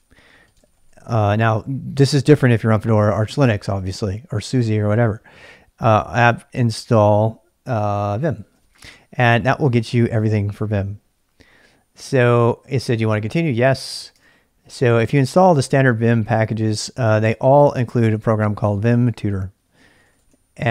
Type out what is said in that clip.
Now, this is different if you're on Fedora Arch Linux, obviously, or SUSE or whatever. App install Vim. And that will get you everything for Vim. So it said you want to continue? Yes. So if you install the standard Vim packages, they all include a program called Vim Tutor.